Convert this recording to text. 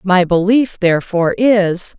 My belief, therefore, is